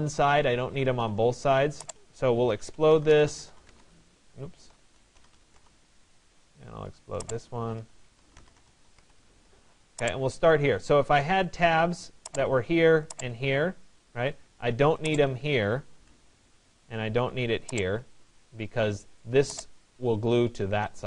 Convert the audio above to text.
side. I don't need them on both sides. So we'll explode this. Oops. And I'll explode this one. Okay, and we'll start here. So if I had tabs that were here and here, right, I don't need them here, and I don't need it here, because this will glue to that side.